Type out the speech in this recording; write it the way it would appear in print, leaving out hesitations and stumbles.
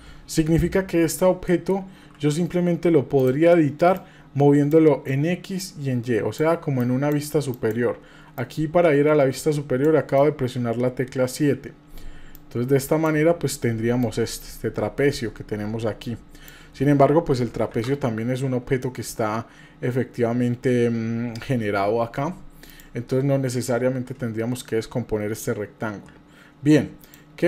Significa que este objeto yo simplemente lo podría editar moviéndolo en X y en Y, o sea, como en una vista superior. Aquí para ir a la vista superior acabo de presionar la tecla 7. Entonces de esta manera pues tendríamos este trapecio que tenemos aquí. Sin embargo, pues el trapecio también es un objeto que está efectivamente generado acá. Entonces no necesariamente tendríamos que descomponer este rectángulo. Bien, ¿qué